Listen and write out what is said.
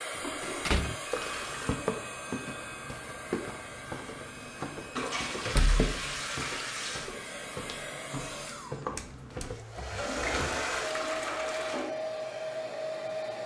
(no speech)